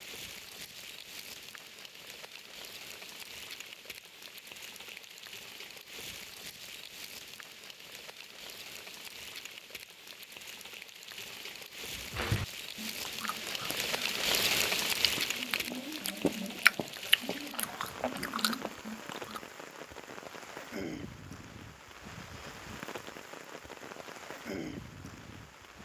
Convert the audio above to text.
(no speech)